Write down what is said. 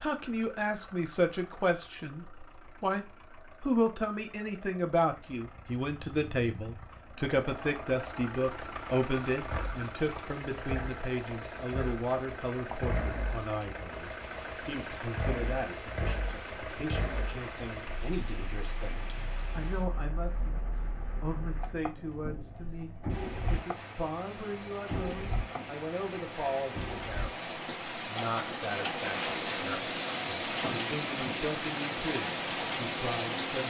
How can you ask me such a question? Why, who will tell me anything about you? He went to the table, took up a thick, dusty book, opened it, and took from between the pages a little watercolor portrait on ivory. Seems to consider that a sufficient justification for chancing any dangerous thing. I know I mustn't. Only say 2 words to me. Is it far where you are going? I went over the falls and the barrel. Not satisfactory, sir. I'm thinking of jumping you too, he cried.